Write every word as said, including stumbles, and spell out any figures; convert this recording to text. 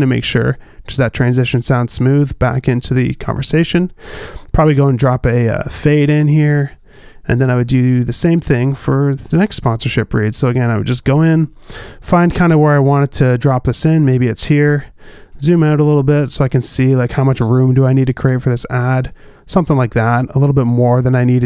to make sure, does that transition sound smooth back into the conversation? Probably go and drop a uh, fade in here. And then I would do the same thing for the next sponsorship read. So again, I would just go in, find kind of where I wanted to drop this in. Maybe it's here. Zoom out a little bit so I can see like how much room do I need to create for this ad. Something like that. A little bit more than I need